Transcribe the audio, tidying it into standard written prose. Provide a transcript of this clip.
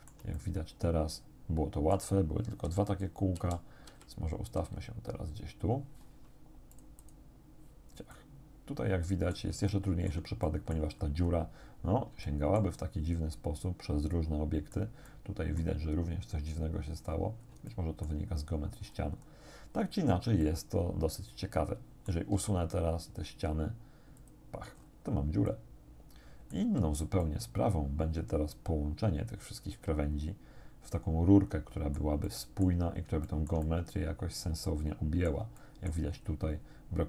Jak widać teraz było to łatwe, były tylko 2 takie kółka, więc może ustawmy się teraz gdzieś tu. Tutaj jak widać jest jeszcze trudniejszy przypadek, ponieważ ta dziura sięgałaby w taki dziwny sposób przez różne obiekty. Tutaj widać, że również coś dziwnego się stało. Być może to wynika z geometrii ścian. Tak czy inaczej jest to dosyć ciekawe. Jeżeli usunę teraz te ściany, to mam dziurę. Inną zupełnie sprawą będzie teraz połączenie tych wszystkich krawędzi w taką rurkę, która byłaby spójna i która by tą geometrię jakoś sensownie objęła. Jak widać tutaj brakuje